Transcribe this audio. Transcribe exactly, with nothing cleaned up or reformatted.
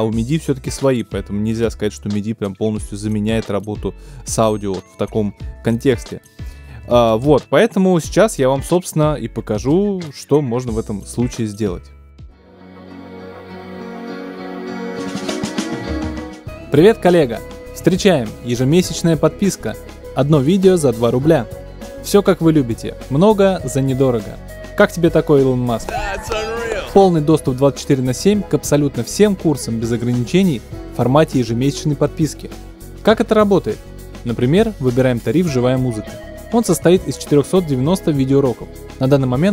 А у миди все-таки свои, поэтому нельзя сказать, что миди прям полностью заменяет работу с аудио в таком контексте. А, вот, поэтому сейчас я вам, собственно, и покажу, что можно в этом случае сделать. Привет, коллега! Встречаем! Ежемесячная подписка. Одно видео за два рубля. Все как вы любите. Много за недорого. Как тебе такой, Илон Маск? Полный доступ двадцать четыре на семь к абсолютно всем курсам без ограничений в формате ежемесячной подписки. Как это работает? Например, выбираем тариф «Живая музыка». Он состоит из четырехсот девяноста видеоуроков. На данный момент